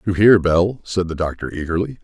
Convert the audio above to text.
"You hear, Belle?" said the doctor eagerly.